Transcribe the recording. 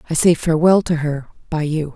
I say farewell to her by you.